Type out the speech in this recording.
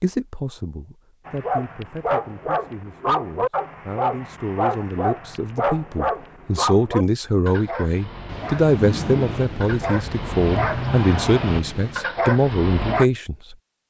Is it possible that the prophetic and priestly historians found these stories on the lips of the people, and sought in this heroic way to divest them of their polytheistic form and, in certain respects, the moral implications?